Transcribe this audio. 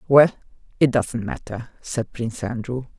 "Well, it doesn't matter," said Prince Andrew.